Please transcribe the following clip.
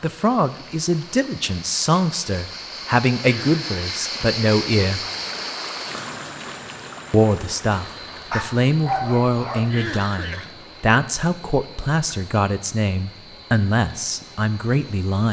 The frog is a diligent songster, having a good voice but no ear. Wore the stuff, the flame of royal anger dying. That's how court plaster got its name, unless I'm greatly lying.